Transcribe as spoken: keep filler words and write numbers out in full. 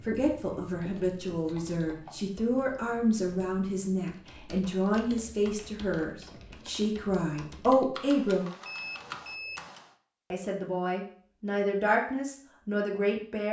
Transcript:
Forgetful of her habitual reserve, she threw her arms around his neck, and drawing his face to hers, she cried, "Oh, Abram!" "Said the boy, "neither darkness nor the great bear